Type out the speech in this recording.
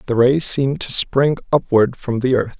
The rays seemed to spring upward from the earth.